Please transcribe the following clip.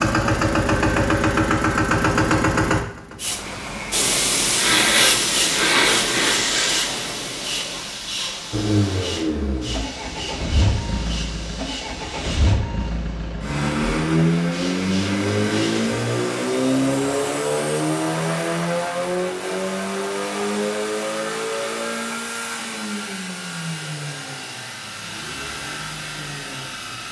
(no speech)